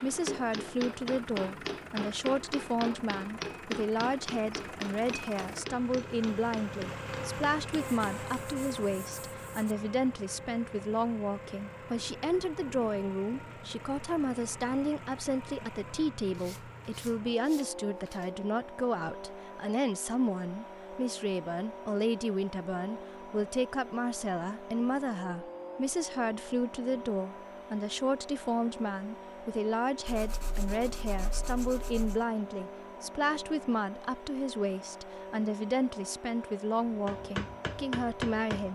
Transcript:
Mrs. Hurd flew to the door, and the short, deformed man, with a large head and red hair, stumbled in blindly, splashed with mud up to his waist, and evidently spent with long walking. When she entered the drawing room, she caught her mother standing absently at the tea table. "It will be understood that I do not go out, and then someone, Miss Raeburn or Lady Winterbourne, will take up Marcella and mother her." Mrs. Hurd flew to the door, and the short, deformed man, with a large head and red hair, stumbled in blindly, splashed with mud up to his waist, and evidently spent with long walking, asking her to marry him.